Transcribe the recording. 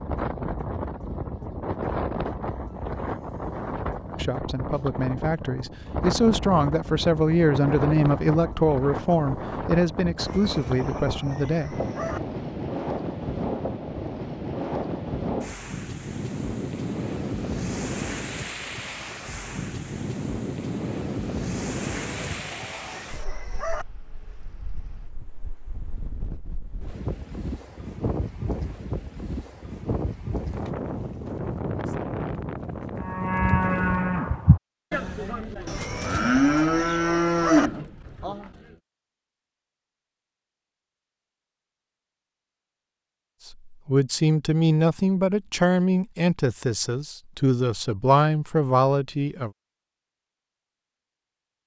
shops and public manufactories is so strong that for several years, under the name of electoral reform, it has been exclusively the question of the day. Would seem to me nothing but a charming antithesis to the sublime frivolity of